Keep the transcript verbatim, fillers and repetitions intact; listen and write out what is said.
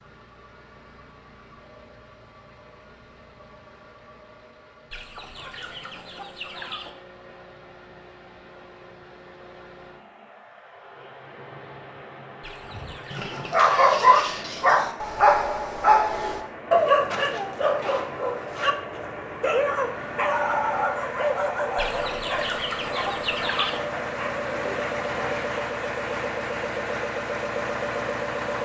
(no speech)